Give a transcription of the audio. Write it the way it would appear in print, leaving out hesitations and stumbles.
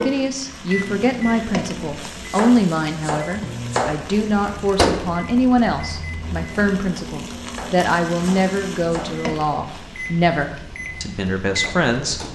Phineas, you forget my principle. Only mine, however. I do not force it upon anyone else. My firm principle, that I will never go to the law. Never. And are best friends.